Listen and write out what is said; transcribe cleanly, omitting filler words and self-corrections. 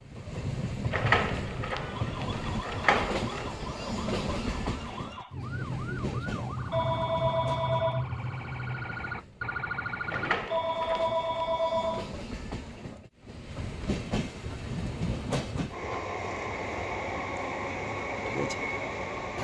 (no speech)